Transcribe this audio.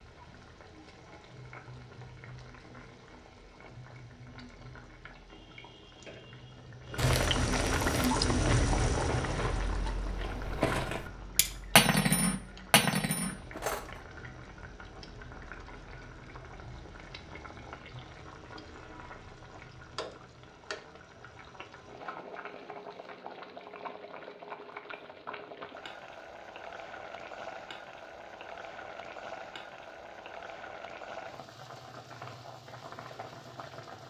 (no speech)